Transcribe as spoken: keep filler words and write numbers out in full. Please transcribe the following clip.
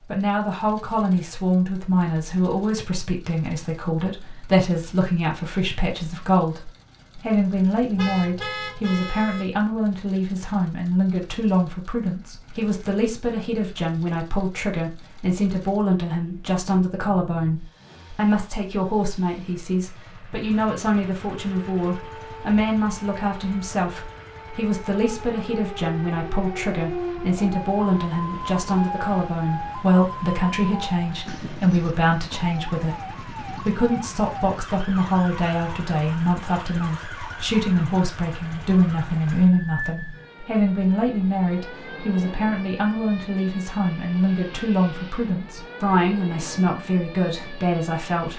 But now the whole colony swarmed with miners who were always prospecting, as they called it, that is, looking out for fresh patches of gold. Having been lately married, he was apparently unwilling to leave his home and lingered too long for prudence. He was the least bit ahead of Jim when I pulled trigger and sent a ball into him just under the collarbone. "I must take your horse, mate," he says, "but you know it's only the fortune of war. A man must look after himself." He was the least bit ahead of Jim when I pulled trigger and sent a ball into him just under the collarbone. Well, the country had changed, and we were bound to change with it. We couldn't stop boxed up in the hollow day after day, month after month, shooting and horsebreaking, doing nothing and earning nothing. Having been lately married, he was apparently unwilling to leave his home and lingered too long for prudence. Frying, and they smelt very good, bad as I felt,